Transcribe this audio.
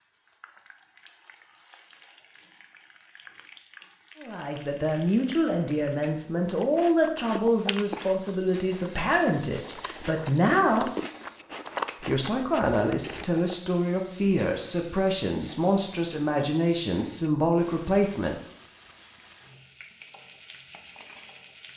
Realize that the mutual endearments meant all the troubles and responsibilities of parentage. But now... Your psychoanalysts tell a story of fear, suppressions, monstrous imaginations, symbolic replacement.